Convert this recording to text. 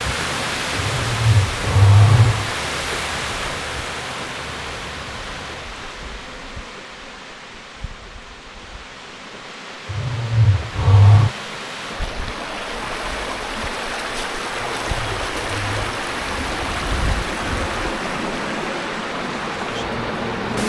(no speech)